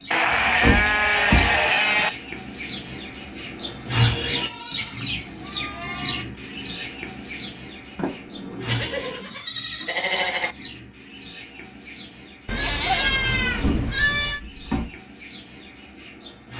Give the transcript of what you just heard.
(no speech)